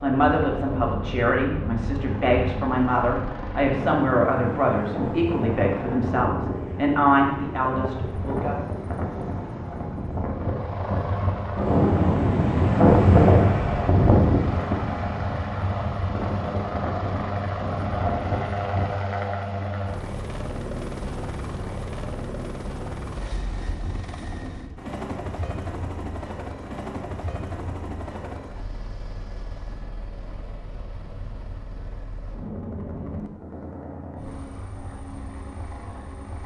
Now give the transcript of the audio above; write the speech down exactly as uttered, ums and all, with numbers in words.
My mother lives on public charity. My sister begs for my mother. I have somewhere or other brothers who equally beg for themselves. And I, the eldest, will go.